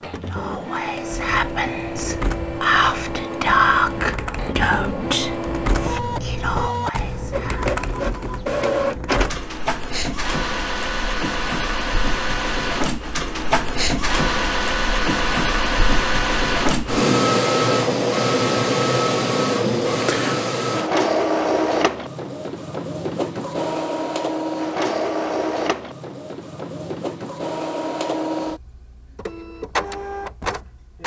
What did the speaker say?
It always happens after dark, don't. It always happens.